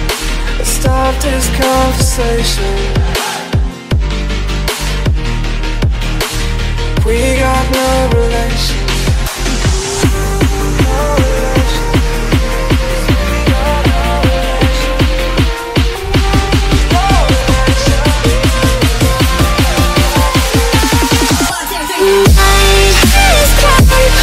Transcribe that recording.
Let's stop this conversation. We got no relation.